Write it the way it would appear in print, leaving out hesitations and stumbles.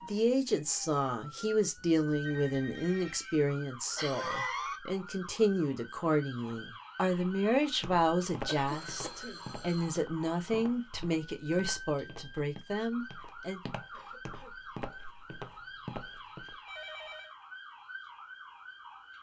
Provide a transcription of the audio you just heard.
The agent saw he was dealing with an inexperienced soul and continued accordingly. Are the marriage vows a jest, and is it nothing to make it your sport to break them? And